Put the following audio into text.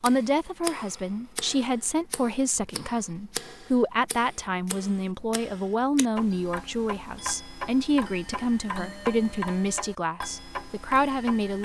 On the death of her husband, she had sent for his second cousin, who at that time was in the employ of a well-known New York jewelry house, and he agreed to come to her, hidden through the misty glass, the crowd having made a